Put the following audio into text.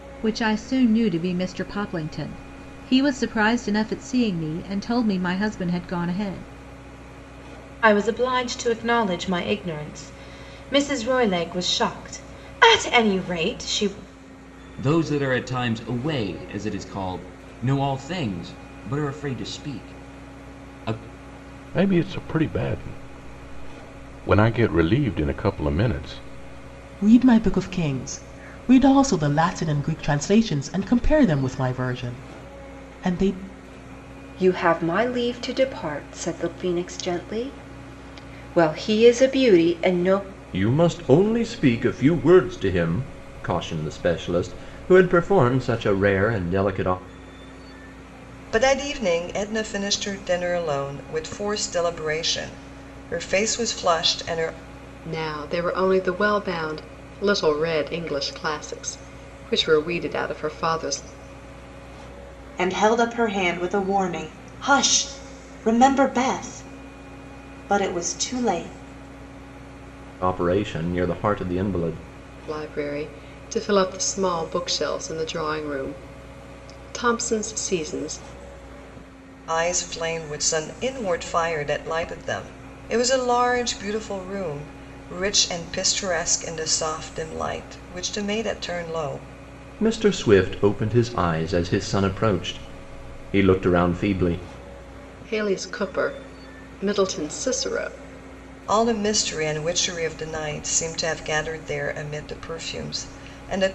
which I soon knew to be Mr. Poplington. He was surprised enough at seeing me, and told me my husband had gone ahead. I was obliged to acknowledge my ignorance. Mrs. Roylake was shocked. At any rate, she... Those that are at times away, as it is called, know all things, but are afraid to speak. Maybe it's a pretty bad one. When I get relieved in a couple of minutes... Read my Book of Kings. Read also the Latin and Greek translations and compare them with my version. And they... You have my leave to depart, said the Phoenix gently. Well, he is a beauty, and no... You must only speak a few words to him, cautioned the specialist, who had performed such a rare and delicate office. But that evening Edna finished her dinner alone, with forced deliberation. Her face was flushed, and her... Now there were only the well-bound, little red English classics, which were weeded out of her father's... and held up her hand with a warning, "Hush! Remember Beth!" But it was too late. Operation near the heart of the invalid. Library, to fill up the small bookshelves in the drawing room. Thompson's Seasons. Eyes flamed with some inward fire that lighted them. It was a large, beautiful room, rich and picturesque in the soft dim light, which the maid had turned low. Mr. Swift opened his eyes as his son approached. He looked around feebly. Haley's Cooper, Middleton's Cicero. All the mystery and witchery of the night seemed to have gathered there amid the perfumes, and the